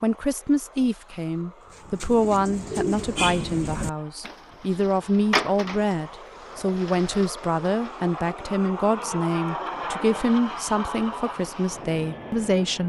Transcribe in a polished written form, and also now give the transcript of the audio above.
When Christmas Eve came, the poor one had not a bite in the house, either of meat or bread, so he went to his brother and begged him in God's name to give him something for Christmas Day. Conversation.